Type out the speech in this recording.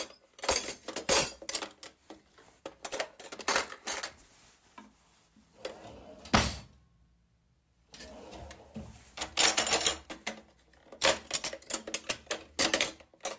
(no speech)